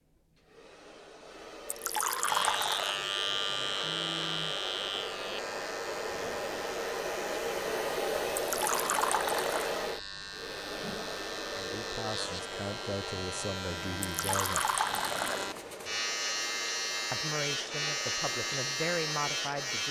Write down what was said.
Admiration of the public in a very modified